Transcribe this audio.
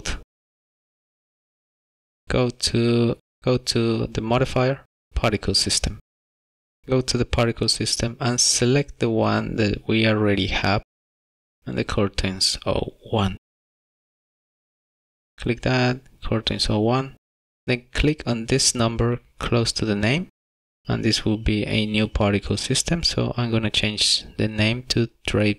Go to the modifier, particle system. Go to the particle system and select the one that we already have, and the curtains 01. Click that, curtains 01. Then click on this number close to the name, and this will be a new particle system. So I'm going to change the name to drape